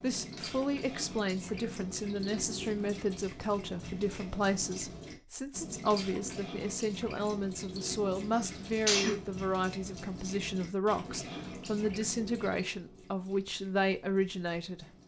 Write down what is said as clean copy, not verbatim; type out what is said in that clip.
This fully explains the difference in the necessary methods of culture for different places, since it's obvious that the essential elements of the soil must vary with the varieties of composition of the rocks, from the disintegration of which they originated.